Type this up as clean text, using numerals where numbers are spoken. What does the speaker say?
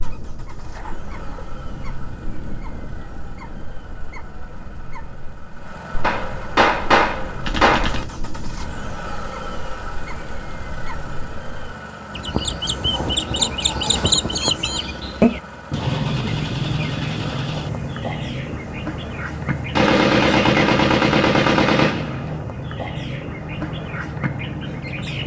(no speech)